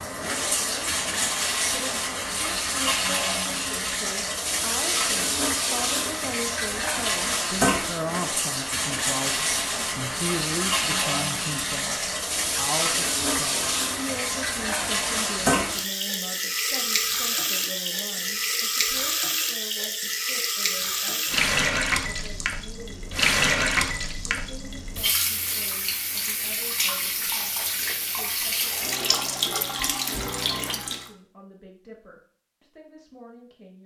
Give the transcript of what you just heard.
They're off science control, and he has reached the time himself. All the control. He also thinks that India is a very much study closer than it was. I suppose that there was a ship away outside on the Big Dipper. First thing this morning came